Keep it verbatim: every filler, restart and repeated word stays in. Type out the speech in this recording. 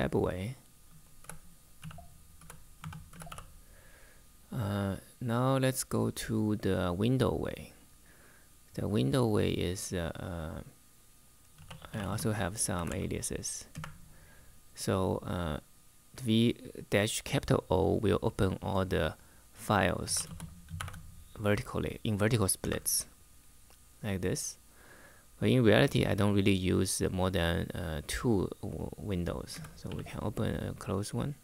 该不为。Uh, now let's go to the window way. The window way is uh, uh, I also have some aliases. So uh, v dash capital O will open all the files vertically in vertical splits like this. But in reality, I don't really use more than uh, two windows, so we can open and close one.